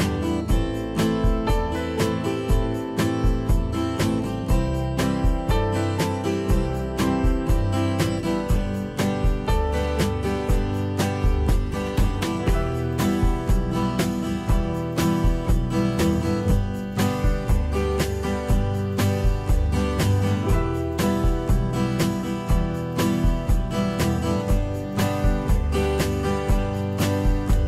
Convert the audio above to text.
(no speech)